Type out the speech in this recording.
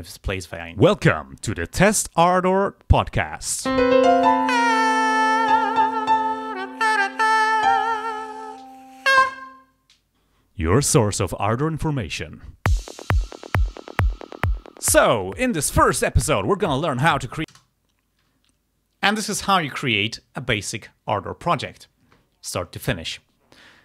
Spacefijn. Welcome to the Test Ardor podcast. Your source of Ardor information. So, in this first episode, we're gonna learn how to create... And this is how you create a basic Ardor project, start to finish.